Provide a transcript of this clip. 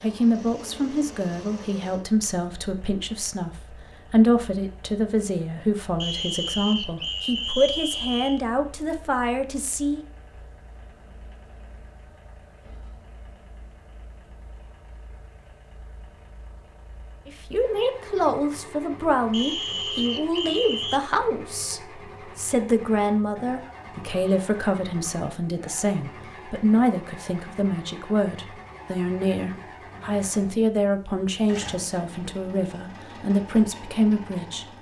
Taking the box from his girdle, he helped himself to a pinch of snuff and offered it to the vizier, who followed his example. He put his hand out to the fire to see. If you make clothes for the brownie, he will leave the house, said the grandmother. The Caliph recovered himself and did the same, but neither could think of the magic word. They are near. Hyacinthia thereupon changed herself into a river, and the prince became a bridge,